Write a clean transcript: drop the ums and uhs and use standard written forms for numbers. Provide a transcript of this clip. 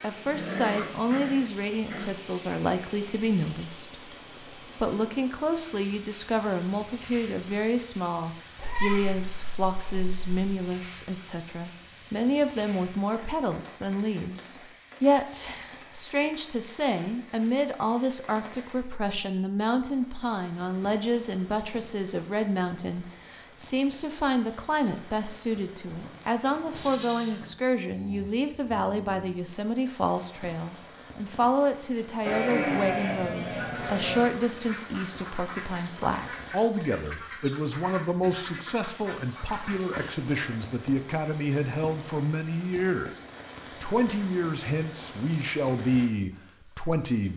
At first sight, only these radiant crystals are likely to be noticed. But looking closely, you discover a multitude of very small gilias, phloxes, mimulus, etc., many of them with more petals than leaves. Yet, strange to say, amid all this Arctic repression, the mountain pine on ledges and buttresses of Red Mountain seems to find the climate best suited to it. As on the foregoing excursion, you leave the valley by the Yosemite Falls Trail and follow it to the Tioga Wagon Road, a short distance east of Porcupine Flat. Altogether, it was one of the most successful and popular exhibitions that the Academy had held for many years. 20 years hence, we shall be 20